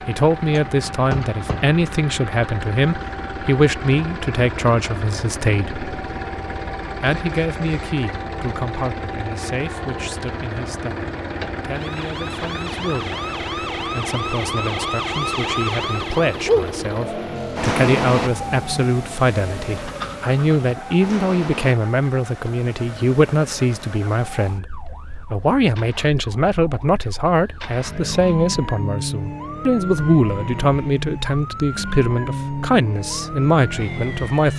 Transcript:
He told me at this time that if anything should happen to him, he wished me to take charge of his estate. And he gave me a key to a compartment in his safe which stood in his study, telling me I would find his will and some personal instructions which he had me pledge myself to carry out with absolute fidelity. I knew that even though you became a member of the community, you would not cease to be my friend. A warrior may change his metal, but not his heart, as the saying is upon Marsoon. Dealings with Wooler determined me to attempt the experiment of kindness in my treatment of my